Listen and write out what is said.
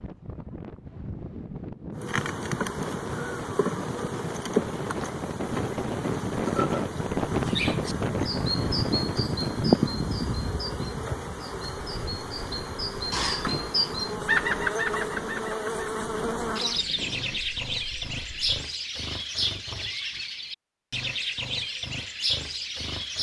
(no speech)